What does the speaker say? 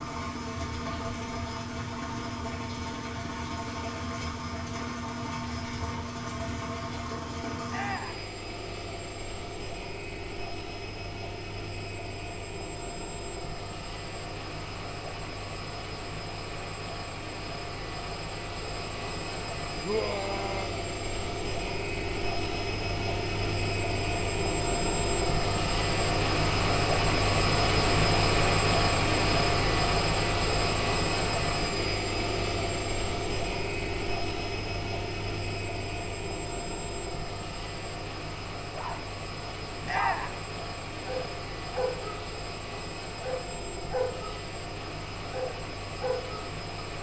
(no speech)